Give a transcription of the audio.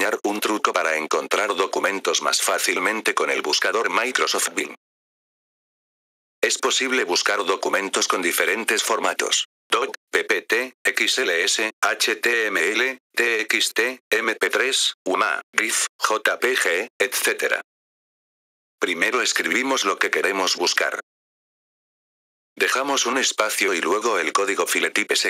Un truco para encontrar documentos más fácilmente con el buscador Microsoft Bing. Es posible buscar documentos con diferentes formatos: doc, ppt, xls, html, txt, mp3, UMA, GIF, jpg, etc. Primero escribimos lo que queremos buscar. Dejamos un espacio y luego el código filetype